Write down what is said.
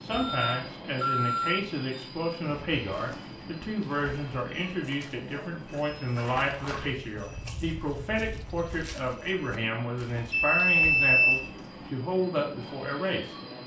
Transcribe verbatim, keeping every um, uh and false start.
Sometimes, as in the case of the expulsion of Hagar, the two versions are introduced at different points in the life of the patriarch. The prophetic portrait of Abraham was an inspiring example to hold up before a race.